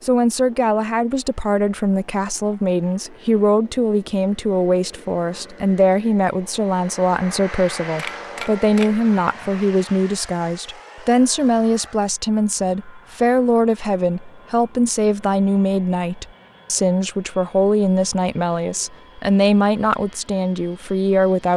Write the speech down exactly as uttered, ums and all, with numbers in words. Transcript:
So when Sir Galahad was departed from the Castle of Maidens, he rode till he came to a waste forest, and there he met with Sir Launcelot and Sir Percival. But they knew him not, for he was new disguised. Then Sir Melias blessed him and said, Fair Lord of Heaven, help and save thy new-made knight. Sins which were holy in this knight Melias, and they might not withstand you, for ye are without